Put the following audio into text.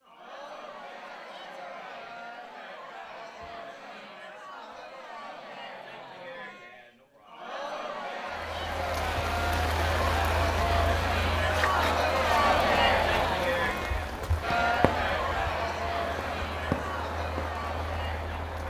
(no speech)